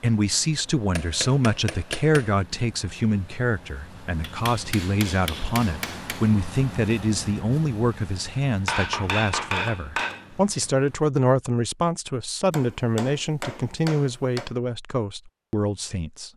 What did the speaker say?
and we cease to wonder so much at the care God takes of human character and the cost He lays out upon it, when we think that it is the only work of His hands that shall last forever. Once he started toward the north in response to a sudden determination to continue his way to the west coast. World Saints.